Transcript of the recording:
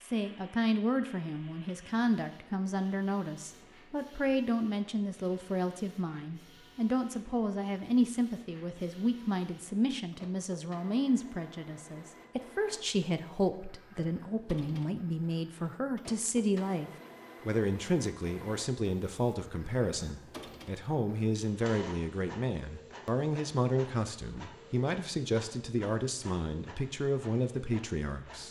Say a kind word for him when his conduct comes under notice. But pray don't mention this little frailty of mine, and don't suppose I have any sympathy with his weak-minded submission to Mrs. Romaine's prejudices. At first she had hoped that an opening might be made for her to city life. Whether intrinsically or simply in default of comparison, at home he is invariably a great man. Barring his modern costume, he might have suggested to the artist's mind a picture of one of the patriarchs.